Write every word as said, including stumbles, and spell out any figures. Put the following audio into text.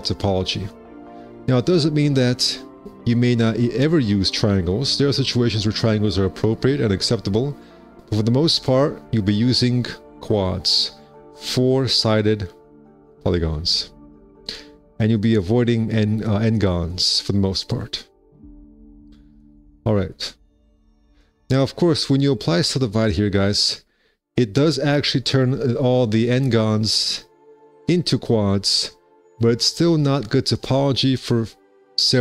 topology. Now, it doesn't mean that you may not ever use triangles. There are situations where triangles are appropriate and acceptable, but for the most part, you'll be using quads, four-sided polygons, and you'll be avoiding n uh, n-gons for the most part. All right. Now, of course, when you apply subdivide here, guys, it does actually turn all the n-gons into quads, but it's still not good topology for